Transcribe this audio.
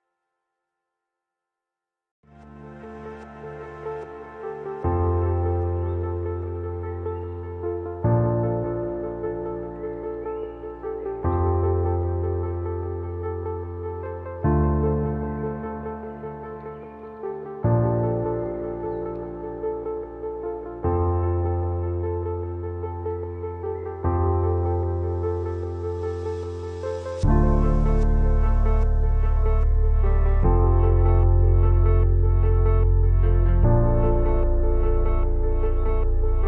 (no speech)